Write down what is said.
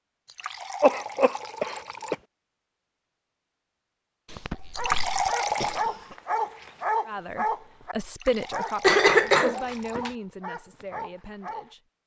Rather, a spinach or hopper was by no means a necessary appendage.